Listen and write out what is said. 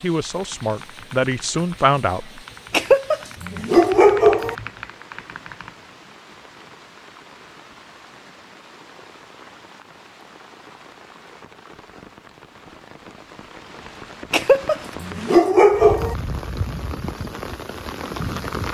He was so smart that he soon found out.